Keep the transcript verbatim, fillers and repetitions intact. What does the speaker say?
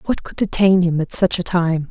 What could detain him at such a time?